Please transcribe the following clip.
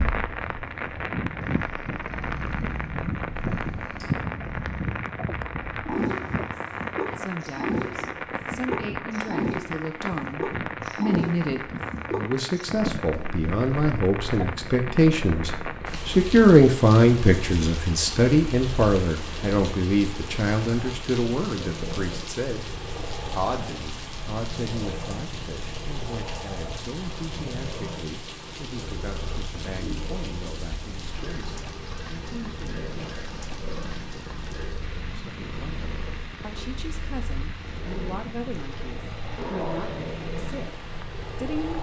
Some dabbers, some ate and drank as they looked on, many knitted. I was successful beyond my hopes and expectations, securing fine pictures of his study and parlor. I don't believe the child understood a word that the priest said. Todd didn't. Todd said he would fry the fish, and went at it so enthusiastically that he forgot to put the bag of cornmeal back in its case. Conclusion reached. There was something wrong with it. Archiche's cousin and a lot of other monkeys, who had not been sick, sitting in the